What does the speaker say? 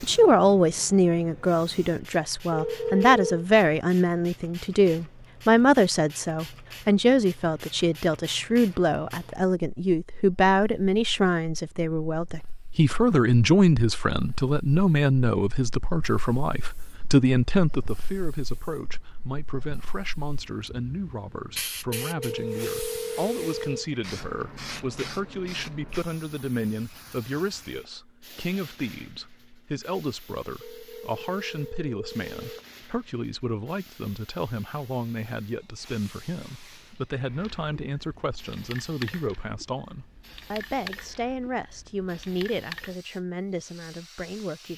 But you are always sneering at girls who don't dress well, and that is a very unmanly thing to do. My mother said so, and Josie felt that she had dealt a shrewd blow at the elegant youth who bowed at many shrines if they were well decked. He further enjoined his friend to let no man know of his departure from life, to the intent that the fear of his approach might prevent fresh monsters and new robbers from ravaging the earth. All that was conceded to her was that Hercules should be put under the dominion of Eurystheus, king of Thebes, his eldest brother, a harsh and pitiless man. Hercules would have liked them to tell him how long they had yet to spend for him, but they had no time to answer questions, and so the hero passed on. I beg, stay and rest. You must need it after the tremendous amount of brain work you've